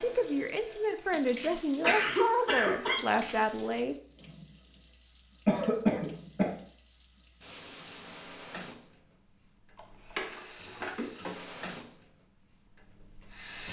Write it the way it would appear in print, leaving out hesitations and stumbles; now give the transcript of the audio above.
Think of your intimate friend addressing you as father, laughed Adelaide.